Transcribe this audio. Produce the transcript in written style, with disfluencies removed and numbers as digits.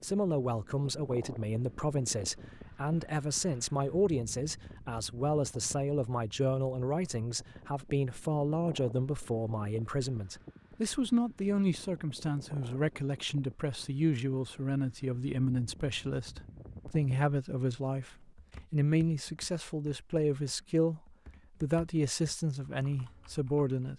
Similar welcomes awaited me in the provinces, and ever since my audiences, as well as the sale of my journal and writings, have been far larger than before my imprisonment. This was not the only circumstance whose recollection depressed the usual serenity of the eminent specialist. The habit of his life, in a mainly successful display of his skill, without the assistance of any subordinate.